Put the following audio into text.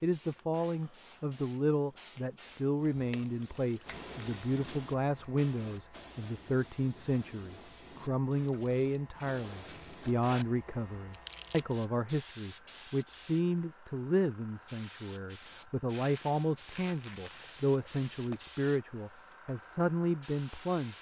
It is the falling of the little that still remained in place of the beautiful glass windows of the 13th century, crumbling away entirely beyond recovery. The cycle of our history, which seemed to live in the sanctuary with a life almost tangible, though essentially spiritual, has suddenly been plunged